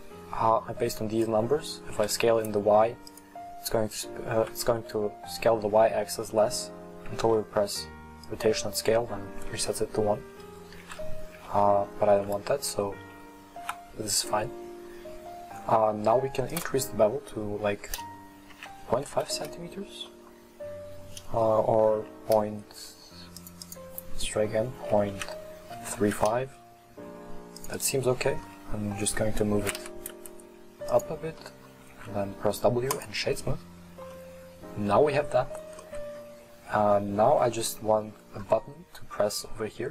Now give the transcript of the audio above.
based on these numbers. If I scale in the y, it's going to scale the y-axis less until we press rotation and scale, then resets it to 1. But I don't want that, so this is fine. Now we can increase the bevel to like 0.5 centimeters, or let's try again, 0.35. That seems okay. I'm just going to move it up a bit, and then press W and shade smooth. Now we have that. Now I just want a button to press over here